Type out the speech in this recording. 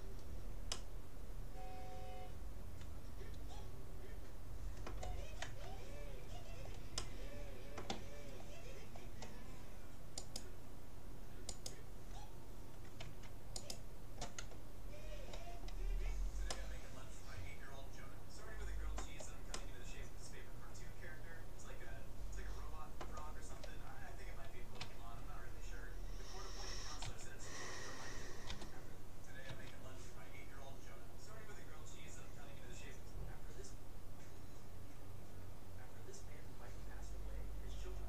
(no speech)